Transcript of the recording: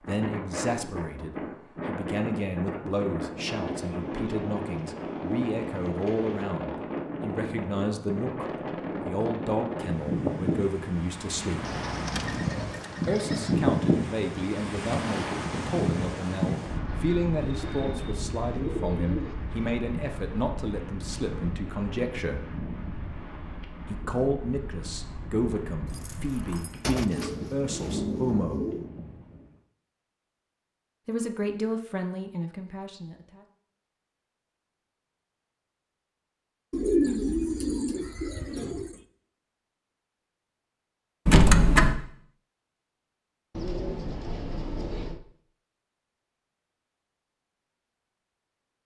Then, exasperated, he began again with blows, shouts, and repeated knockings, re-echoed all around. He recognized the nook, the old dog kennel where Govicum used to sleep. Ursus counted vaguely and without motive the tolling of the knell. Feeling that his thoughts were sliding from him, he made an effort not to let them slip into conjecture. He called Nicholas, Govicum, Phoebe, Venus, Ursus, Homo. There was a great deal of friendly and of compassionate attachment.